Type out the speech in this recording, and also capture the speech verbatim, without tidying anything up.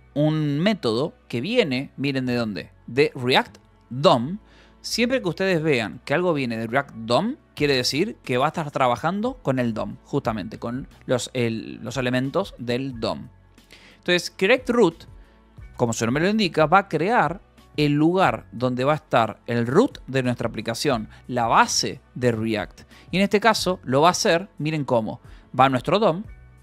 un método que viene, miren de dónde, de React D O M. Siempre que ustedes vean que algo viene de React D O M, quiere decir que va a estar trabajando con el D O M, justamente, con los, el, los elementos del D O M. Entonces, createRoot, como su nombre lo indica, va a crear el lugar donde va a estar el root de nuestra aplicación, la base de React. Y en este caso lo va a hacer, miren cómo, va a nuestro D O M,